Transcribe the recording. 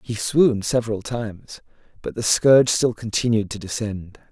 He swooned several times, but the scourge still continued to descend.